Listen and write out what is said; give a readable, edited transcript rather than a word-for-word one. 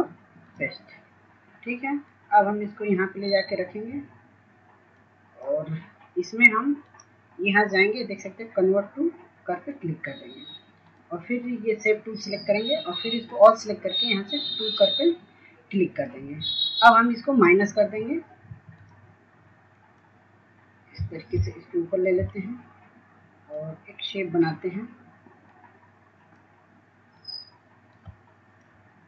Paste. ठीक है, अब हम इसको यहाँ पे ले जाके रखेंगे और इसमें हम यहाँ जाएंगे, देख सकते हैं कन्वर्ट टू करके क्लिक कर देंगे और फिर ये सेव टूल सिलेक्ट करेंगे और फिर इसको ऑल सिलेक्ट करके यहाँ से टू करके क्लिक कर देंगे। अब हम इसको माइनस कर देंगे, इस तरीके से इसके ऊपर ले लेते हैं और एक शेप बनाते हैं।